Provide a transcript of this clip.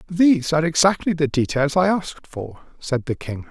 "These are exactly the details I asked for," said the king.